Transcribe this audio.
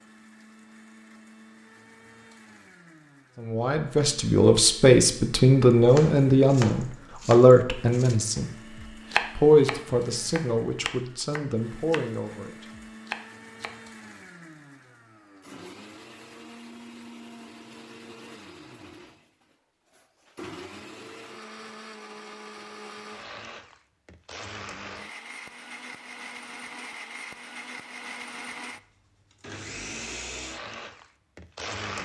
Some wide vestibule of space between the known and the unknown, alert and menacing, poised for the signal which would send them pouring over it.